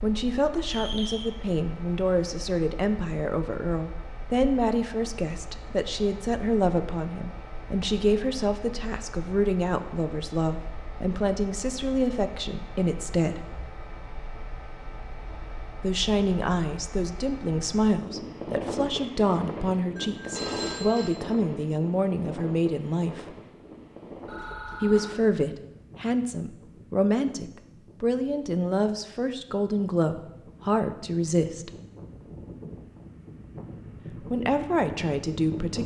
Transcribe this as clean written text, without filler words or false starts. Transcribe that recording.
When she felt the sharpness of the pain when Doris asserted empire over Earl, then Maddie first guessed that she had set her love upon him, and she gave herself the task of rooting out lover's love and planting sisterly affection in its stead. Those shining eyes, those dimpling smiles, that flush of dawn upon her cheeks, well becoming the young morning of her maiden life. He was fervid, handsome, romantic, brilliant in love's first golden glow, hard to resist. Whenever I tried to do particular